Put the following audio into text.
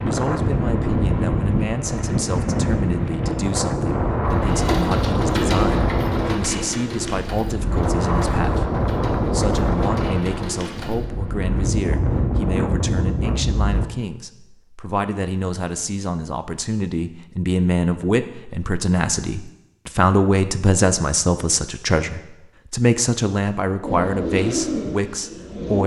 It has always been my opinion that when a man sets himself determinedly to do something, and hits upon his design, he will succeed despite all difficulties in his path. Such an one may make himself Pope or Grand Vizier, he may overturn an ancient line of kings, provided that he knows how to seize on his opportunity and be a man of wit and pertinacity. I found a way to possess myself of such a treasure. To make such a lamp I required a vase, wicks, oil,